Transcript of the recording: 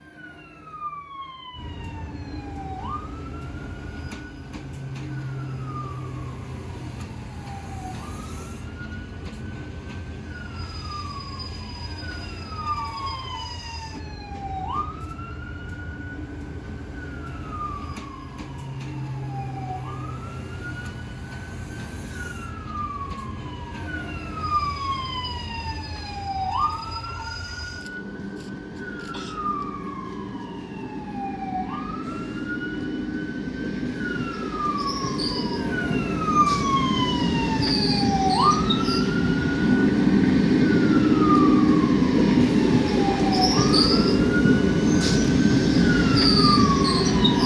(no speech)